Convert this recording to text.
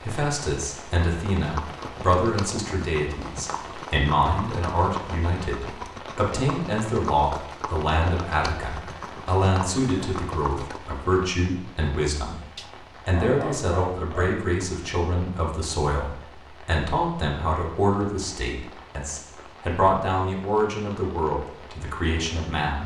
Hephaestus and Athena, brother and sister deities, in mind and art united, obtained as their lot the land of Attica, a land suited to the growth of virtue and wisdom. And there they settled a brave race of children of the soil, and taught them how to order the state, had brought down the origin of the world to the creation of man.